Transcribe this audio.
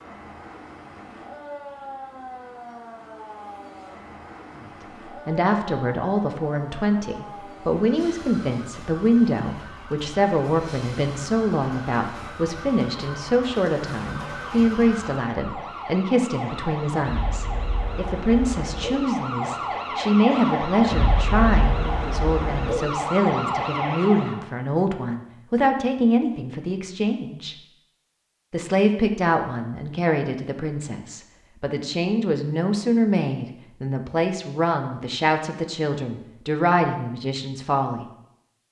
And afterward all the 24. But when he was convinced the window, which several workmen had been so long about, was finished in so short a time, he embraced Aladdin and kissed him between his eyes. If the princess chooses, she may have the pleasure of trying if this old man is so silly as to give a new lamp for an old one, without taking anything for the exchange. The slave picked out one and carried it to the princess, but the change was no sooner made than the place rung with the shouts of the children, deriding the magician's folly.